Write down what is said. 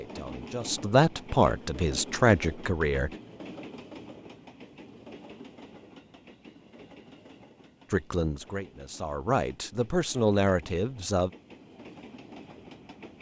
on just that part of his tragic career. Strickland's greatness are right, the personal narratives of